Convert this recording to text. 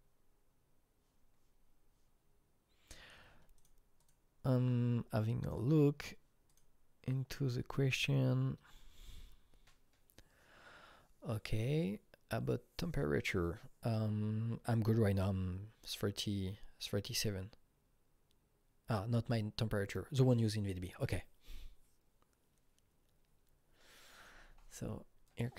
I'm having a look into the question. Okay, about temperature. I'm good right now. I'm 37. Not my temperature, the one used in VDB. Okay. So here